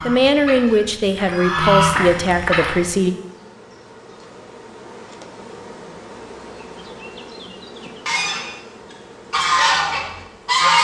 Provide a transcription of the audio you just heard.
The manner in which they had repulsed the attack of the preceding